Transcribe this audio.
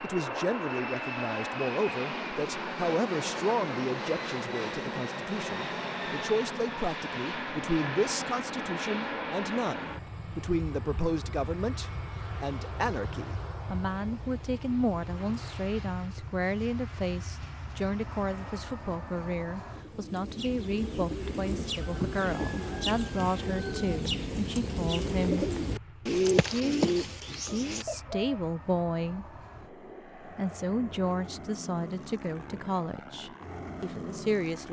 It was generally recognized, moreover, that however strong the objections were to the Constitution, the choice lay practically between this Constitution and none, between the proposed government and anarchy. A man who had taken more than one stray down squarely in the face during the course of his football career was not to be rebuffed by a slip of a girl. That brought her to, and she called him Stable Boy. And so George decided to go to college. Even seriously.